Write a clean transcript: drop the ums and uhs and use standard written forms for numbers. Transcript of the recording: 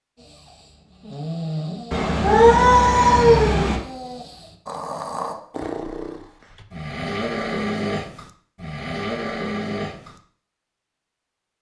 (no speech)